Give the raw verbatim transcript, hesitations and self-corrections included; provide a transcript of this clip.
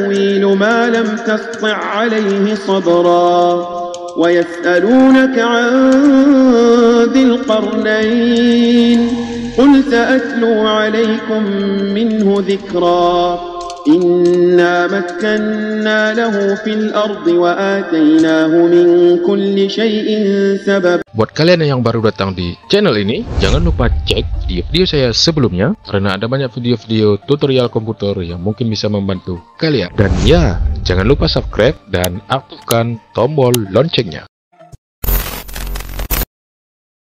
تأويل ما لم تسطع عليه صبرا ويسألونك عن ذي القرنين قل سأتلو عليكم منه ذكرا إنا مكنا له في الأرض وآتيناه من كل شيء سببا. Buat kalian yang baru datang di channel ini, jangan lupa cek di video saya sebelumnya karena ada banyak video-video tutorial komputer yang mungkin bisa membantu kalian. Dan ya, jangan lupa subscribe dan aktifkan tombol loncengnya.